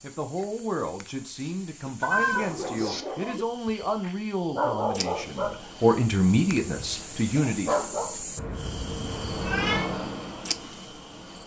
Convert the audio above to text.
If the whole world should seem to combine against you, it is only unreal combination, or intermediateness to unity.